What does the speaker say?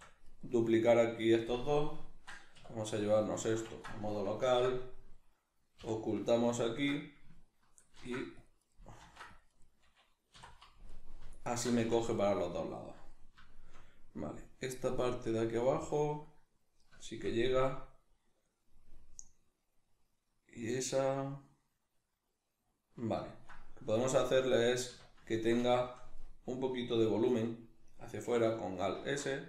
duplicar aquí estos dos. Vamos a llevarnos esto a modo local. Ocultamos aquí y así me coge para los dos lados. Vale, esta parte de aquí abajo sí que llega. Y esa... Vale, lo que podemos hacerle es que tenga un poquito de volumen hacia afuera con Alt S.